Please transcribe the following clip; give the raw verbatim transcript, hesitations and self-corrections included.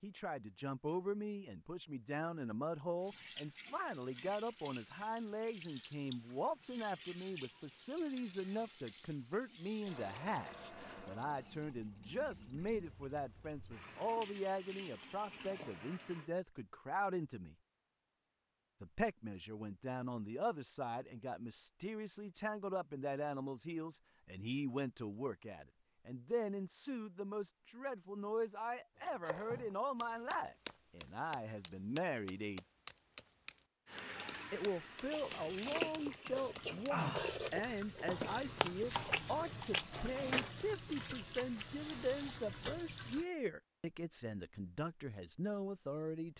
He tried to jump over me and push me down in a mud hole, and finally got up on his hind legs and came waltzing after me with facilities enough to convert me into hash. But I turned and just made it for that fence with all the agony a prospect of instant death could crowd into me. The peck measure went down on the other side and got mysteriously tangled up in that animal's heels, and he went to work at it. And then ensued the most dreadful noise I ever heard in all my life. And I have been married eight. It will fill a long felt want, and as I see it, ought to pay fifty percent dividends the first year. Tickets, and the conductor has no authority to